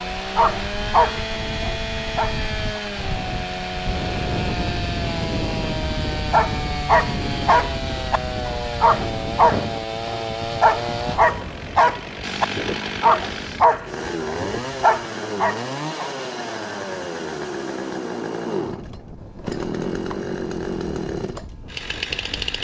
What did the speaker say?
(no speech)